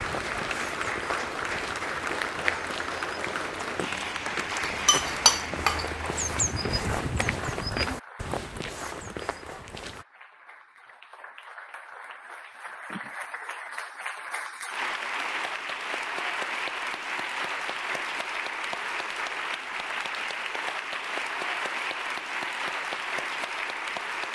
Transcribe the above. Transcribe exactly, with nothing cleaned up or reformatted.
(no speech)